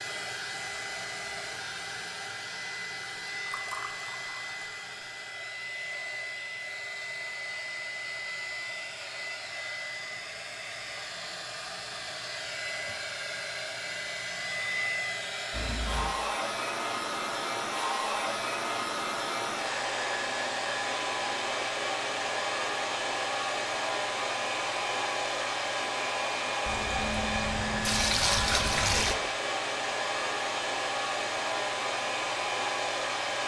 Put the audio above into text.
(no speech)